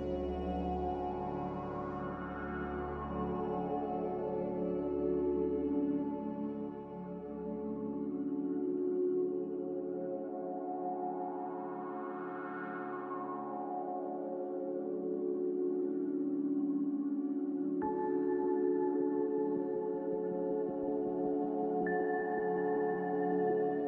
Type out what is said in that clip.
(no speech)